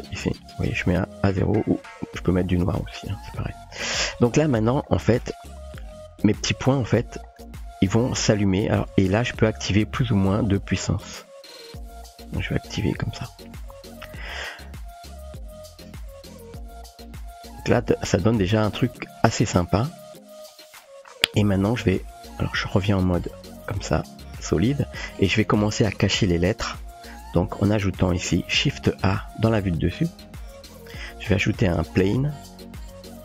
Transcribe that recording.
qui fait, vous voyez, je mets un A0 ou je peux mettre du noir aussi, hein, c'est pareil. Donc là maintenant en fait mes petits points en fait ils vont s'allumer, et là je peux activer plus ou moins de puissance. Donc, je vais activer comme ça. Donc là ça donne déjà un truc assez sympa. Et maintenant je vais, alors je reviens en mode comme ça solide, et je vais commencer à cacher les lettres. Donc en ajoutant ici Shift A dans la vue de dessus, je vais ajouter un plane